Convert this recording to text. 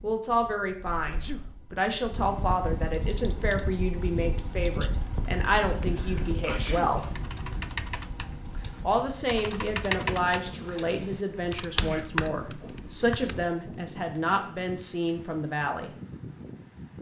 Well, it's all very fine, but I shall tell Father that it isn't fair for you to be made the favorite, and I don't think you've behaved well." All the same, he had been obliged to relate his adventures once more, such of them as had not been seen from the valley.